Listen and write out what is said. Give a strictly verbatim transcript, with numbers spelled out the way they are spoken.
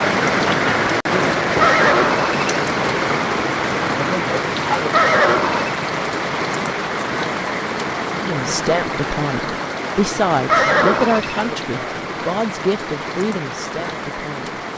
Stamped upon it. Besides, look at our country. God's gift of freedom stamped upon it.